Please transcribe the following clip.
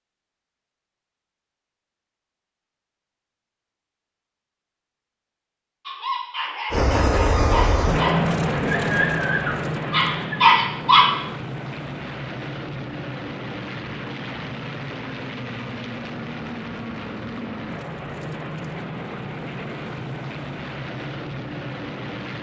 (no speech)